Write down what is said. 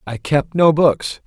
I kept no books.